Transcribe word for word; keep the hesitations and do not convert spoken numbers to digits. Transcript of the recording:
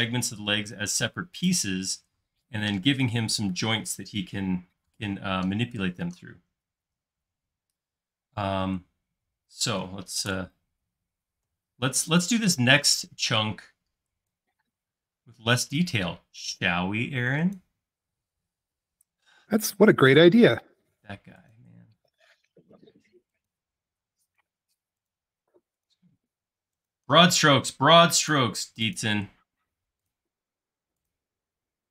segments of the legs as separate pieces, and then giving him some joints that he can, can uh, manipulate them through. Um, so let's, uh, let's, let's do this next chunk with less detail, shall we, Aaron? That's what a great idea. That guy, man. Broad strokes, broad strokes, Dietzen.